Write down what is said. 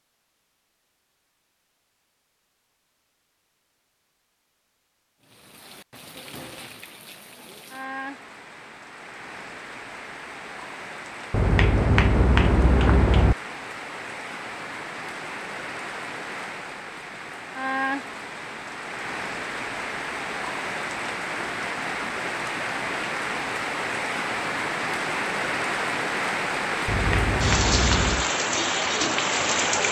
(no speech)